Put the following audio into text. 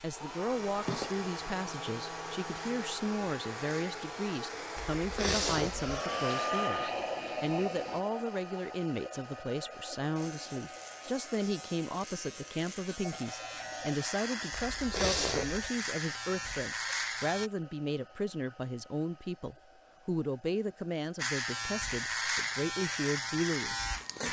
As the girl walked through these passages, she could hear snores of various degrees coming from behind some of the closed doors, and knew that all the regular inmates of the place were sound asleep. Just then he came opposite the camp of the Pinkies, and decided to trust himself to the mercies of his Earth friends, rather than be made a prisoner by his own people, who would obey the commands of their detested but greatly feared Boolooroo.